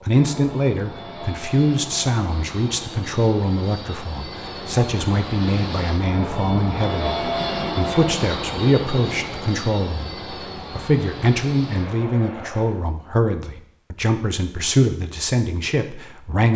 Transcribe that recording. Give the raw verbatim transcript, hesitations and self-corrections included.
An instant later, confused sounds reached the control room electrophone, such as might be made by a man falling heavily, and footsteps reapproached the control room, a figure entering and leaving the control room hurriedly. Jumpers in pursuit of the descending ship rang